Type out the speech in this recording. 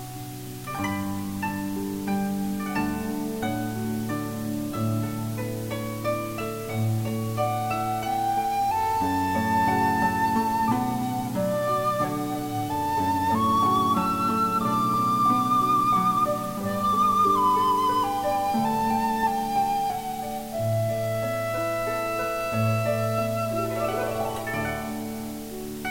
(no speech)